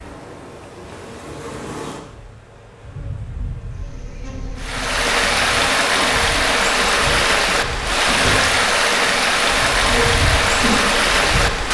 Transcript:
(no speech)